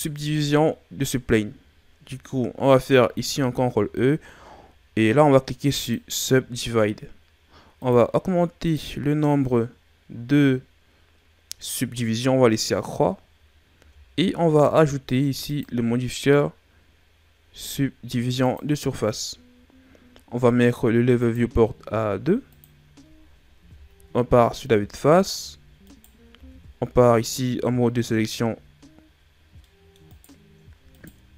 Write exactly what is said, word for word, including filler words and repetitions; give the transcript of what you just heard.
subdivision de ce plane. Du coup, on va faire ici un contrôle E. Et là, on va cliquer sur Subdivide. On va augmenter le nombre de subdivisions. On va laisser à croix. Et on va ajouter ici le modifier subdivision de surface. On va mettre le level viewport à deux. On part sur la vue de face. On part ici en mode de sélection.